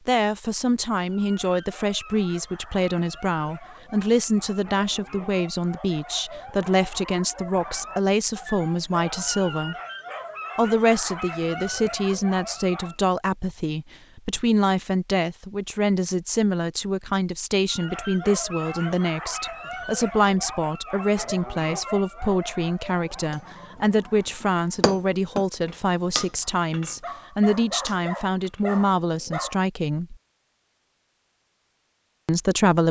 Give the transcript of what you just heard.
There for some time he enjoyed the fresh breeze which played on his brow, and listened to the dash of the waves on the beach, that left against the rocks a lace of foam as white as silver. All the rest of the year the city is in that state of dull apathy, between life and death, which renders it similar to a kind of station between this world and the next, a sublime spot, a resting place full of poetry and character, and at which France had already halted 5 or 6 times, and that each time found it more marvellous and striking. The traveller